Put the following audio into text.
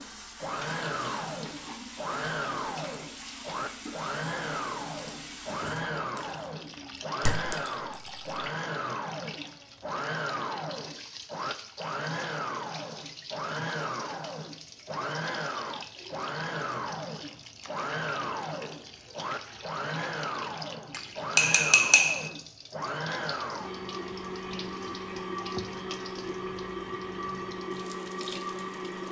(no speech)